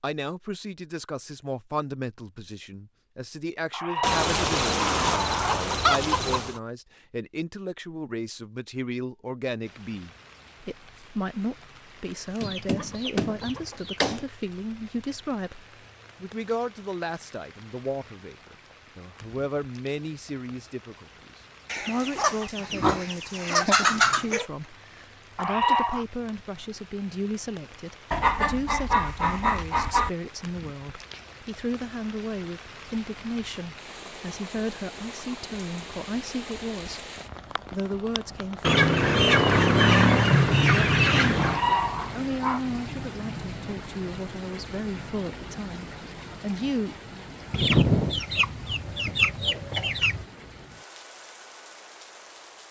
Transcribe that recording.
I now proceed to discuss this more fundamental position as to the actual habitability of a highly organized and intellectual race of material organic beings. It might not be so, I dare say, if I understood the kind of feeling you describe. With regard to the last item, the water vapor, however many serious difficulties. Margaret brought out her drawing materials for them to choose from, and after the paper and brushes had been duly selected, the two set out on the merriest spirits in the world. He threw the hand away with indignation as he heard her icy tone, for icy it was, though the words came first in Only I know I shouldn't like to have talked to you of what I was very full at the time, and you...